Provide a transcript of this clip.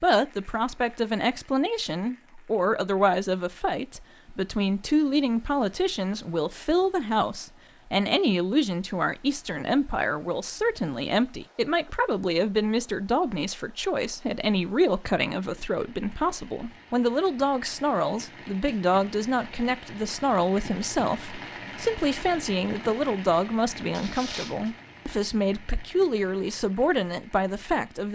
but the prospect of an explanation, or otherwise of a fight, between two leading politicians will fill the House, and any allusion to our Eastern Empire will certainly empty. It might probably have been Mr. Daubeny's for choice, had any real cutting of a throat been possible. When the little dog snarls, the big dog does not connect the snarl with himself, simply fancying that the little dog must be uncomfortable. Life is made peculiarly subordinate by the fact of